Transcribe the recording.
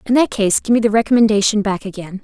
In that case, give me the recommendation back again.